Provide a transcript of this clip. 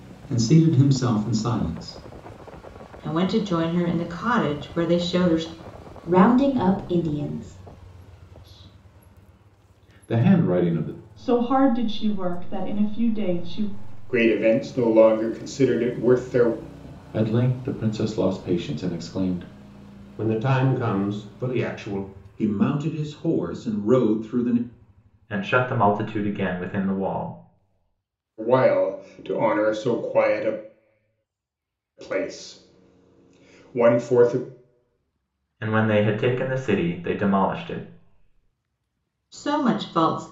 and seated himself in silence. I went to join her in the cottage where they showed her rounding up Indians. The handwriting of it. So hard did she work that in a few days she... Great events no longer considered it worth their... At length the princess lost patience and exclaimed, "When the time comes for the actual..." He mounted his horse and rode through the... and shut the multitude again within the wall. A while to honor so quiet a place. 1/4 of... And when they had taken the city, they demolished it. So much false